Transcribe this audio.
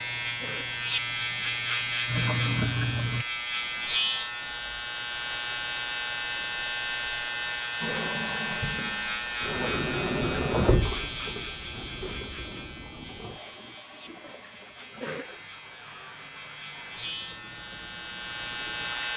(no speech)